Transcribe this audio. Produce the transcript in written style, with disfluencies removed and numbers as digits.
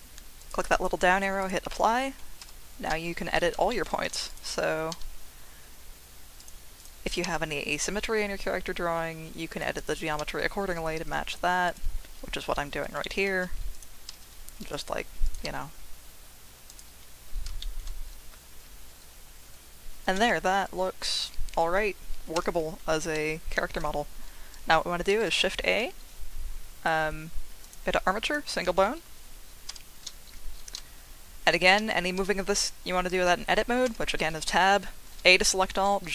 Click that little down arrow, hit apply. Now you can edit all your points. So if you have any asymmetry in your character drawing, you can edit the geometry accordingly to match that, which is what I'm doing right here. Just like, you know. And there, that looks alright, workable as a character model. Now what we want to do is Shift A, go to Armature, Single Bone. And again, any moving of this you want to do that in edit mode, which again is Tab, A to select all,